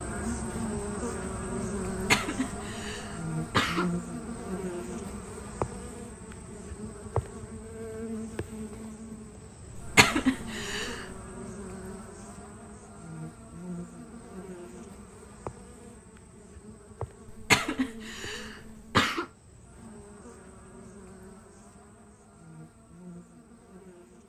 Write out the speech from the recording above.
(no speech)